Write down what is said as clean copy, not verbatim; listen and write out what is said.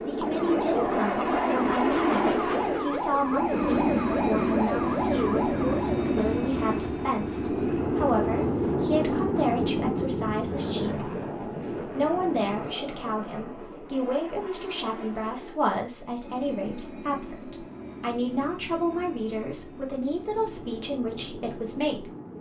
The committee did some from itinerary. You saw among the places before him not a few with whom he would willingly have dispensed. However, he had come there to exercise his cheek. No one there should cow him. The wig of Mr. Chaffanbrass was, at any rate, absent. I need not trouble my readers with a neat little speech in which it was made.